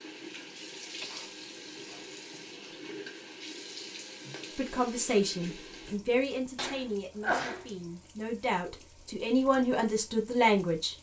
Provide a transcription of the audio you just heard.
Good conversation, and very entertaining it must have been, no doubt, to anyone who understood the language.